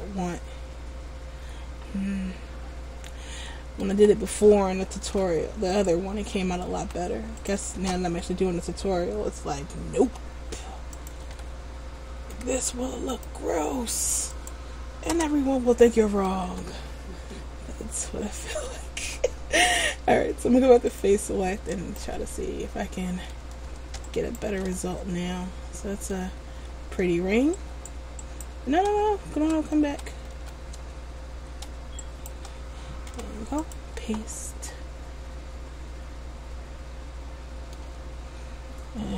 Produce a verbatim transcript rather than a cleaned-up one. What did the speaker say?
want. Mm. When I did it before in the tutorial, the other one, it came out a lot better. I guess now that I'm actually doing the tutorial, it's like, nope. This will look gross. And everyone will think you're wrong. That's what I feel like. Alright, so I'm going to go with the face select and try to see if I can get a better result now. So that's a pretty ring. No, no, no. Come on, come back. There we go. Paste.